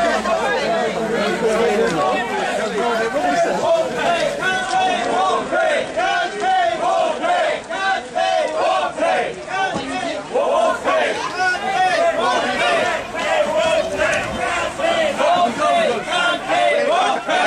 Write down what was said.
(no speech)